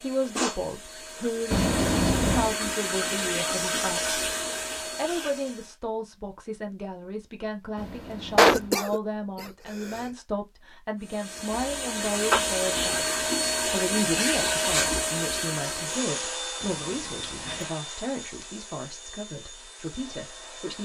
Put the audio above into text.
He was crippled, hurting thousands over the years of his art. Everybody in the stalls, boxes, and galleries began clapping and shouting with all their might, and the man stopped and began smiling and bowing forward. But it needed a society in which the Americans lived, and all the resources of the vast territories these forests covered. Repeater, which